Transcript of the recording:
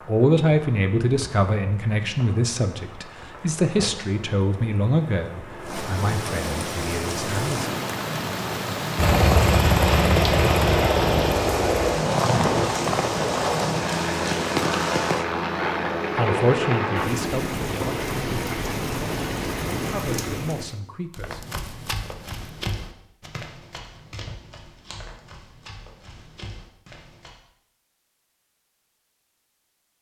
All that I have been able to discover in connection with this subject is the history told me long ago by my friend Piers Allison. Unfortunately, these sculptures are covered with moss and creepers.